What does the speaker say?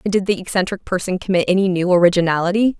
Did the eccentric person commit any new originality?